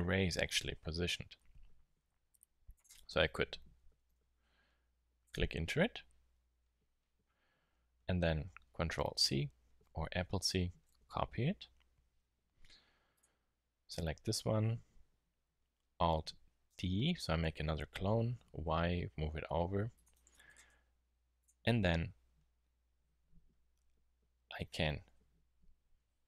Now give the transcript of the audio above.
array is actually positioned. So I could click into it and then Control-C or Apple-C, copy it, select this one, Alt-D, so I make another clone, Y, move it over, and then I can